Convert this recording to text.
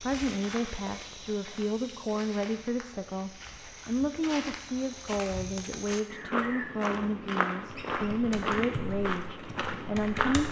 Presently they passed through a field of corn ready for the sickle, and looking like a sea of gold as it waved to and fro in the breeze, came in a great rage, and on coming